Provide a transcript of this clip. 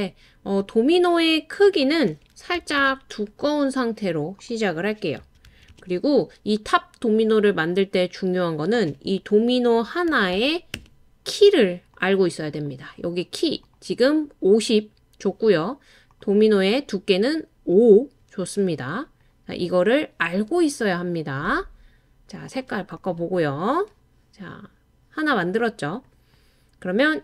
도미노의 크기는 살짝 두꺼운 상태로 시작을 할게요. 그리고 이 탑 도미노를 만들 때 중요한 거는 이 도미노 하나의 키를 알고 있어야 됩니다. 여기 키 지금 50 줬고요. 도미노의 두께는 5 줬습니다. 자, 이거를 알고 있어야 합니다. 자, 색깔 바꿔보고요. 자, 하나 만들었죠. 그러면